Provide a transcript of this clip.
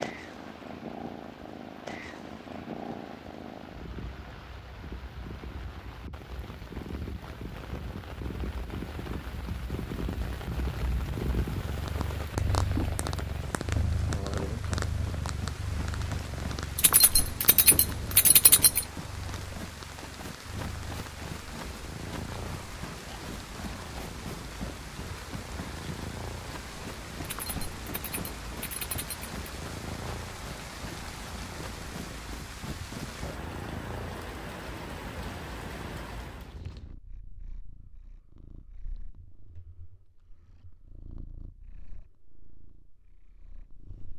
(no speech)